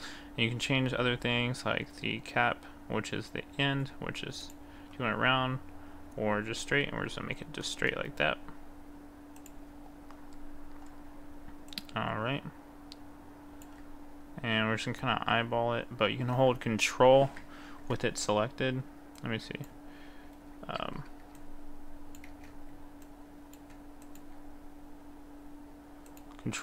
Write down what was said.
And you can change other things like the cap, which is the end, which is if you want it round or just straight, and we're just gonna make it just straight like that. Alright. And we're just gonna kind of eyeball it, but you can hold control with it selected. Let me see.